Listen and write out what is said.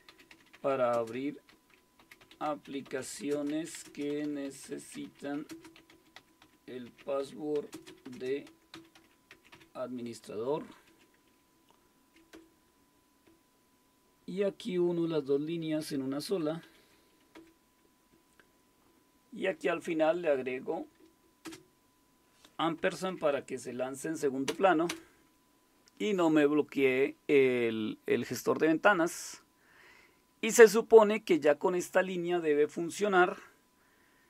para abrir aplicaciones que necesitan el password de administrador. Y aquí uno las dos líneas en una sola. Y aquí al final le agrego ampersand para que se lance en segundo plano y no me bloquee el gestor de ventanas. Y se supone que ya con esta línea debe funcionar